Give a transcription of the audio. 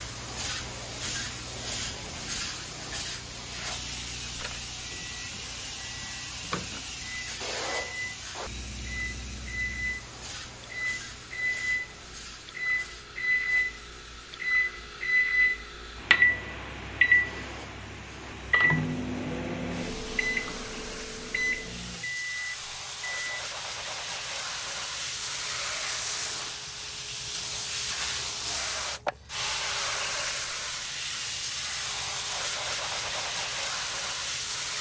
(no speech)